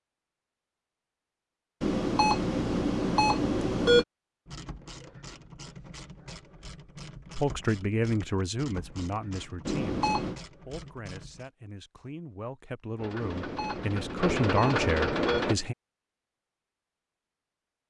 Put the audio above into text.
Polk Street beginning to resume its monotonous routine. Old Granite sat in his clean, well-kept little room, in his cushioned armchair, his